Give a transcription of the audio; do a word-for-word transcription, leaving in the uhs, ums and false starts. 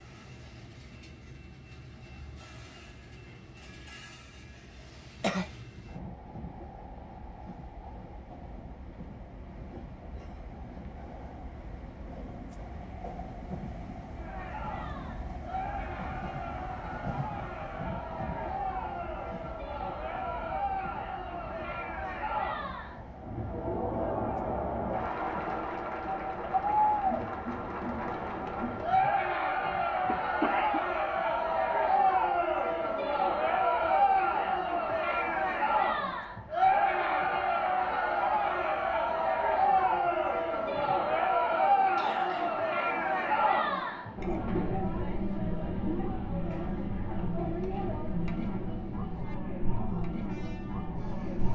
(no speech)